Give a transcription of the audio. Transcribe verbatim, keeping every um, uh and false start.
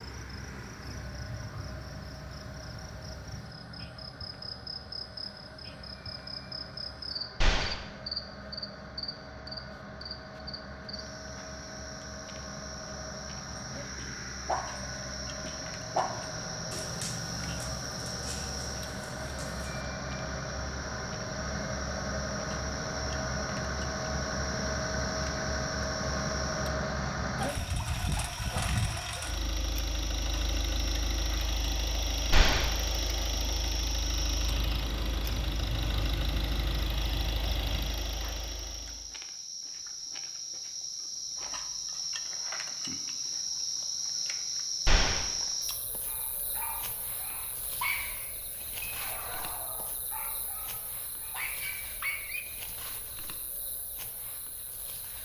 (no speech)